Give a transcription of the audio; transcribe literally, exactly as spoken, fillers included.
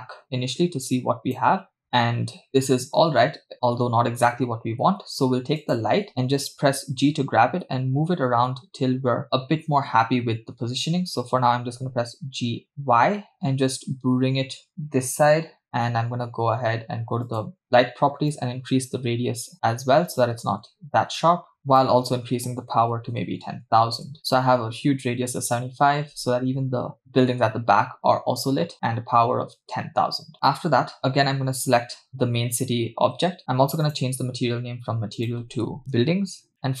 initially to see what we have. And this is all right, although not exactly what we want. So we'll take the light and just press G to grab it and move it around till we're a bit more happy with the positioning. So for now, I'm just going to press G Y and just bring it this side. And I'm going to go ahead and go to the light properties and increase the radius as well so that it's not that sharp, while also increasing the power to maybe ten thousand. So I have a huge radius of seventy-five so that even the buildings at the back are also lit, and a power of ten thousand. After that, again, I'm going to select the main city object. I'm also going to change the material name from material to buildings. And